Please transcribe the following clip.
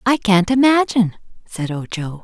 I can't imagine, said Ojo.